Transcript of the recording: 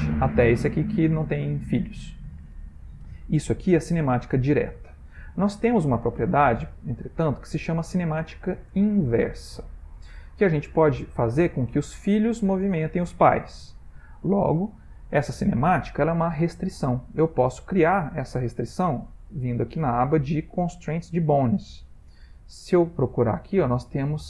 até esse aqui que não tem filhos. Isso aqui é cinemática direta. Nós temos uma propriedade, entretanto, que se chama cinemática inversa, que a gente pode fazer com que os filhos movimentem os pais. Logo, essa cinemática ela é uma restrição. Eu posso criar essa restrição vindo aqui na aba de Constraints de Bones. Se eu procurar aqui, nós temos